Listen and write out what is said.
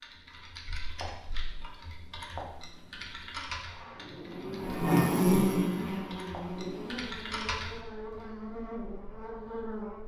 (no speech)